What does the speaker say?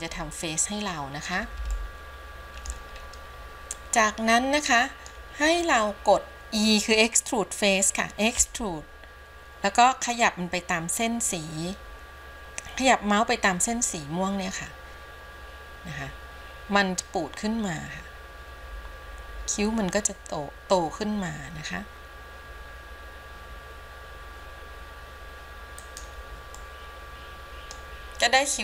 จะทำเฟซให้เรานะคะจากนั้นนะคะให้เรากด E คือ extrude face ค่ะ extrude แล้วก็ขยับมันไปตามเส้นสีขยับเมาส์ไปตามเส้นสีม่วงเนี่ยค่ะนะคะมันจะปูดขึ้นมาค่ะคิ้วมันก็จะโตขึ้นมานะคะก็ได้คิ้ว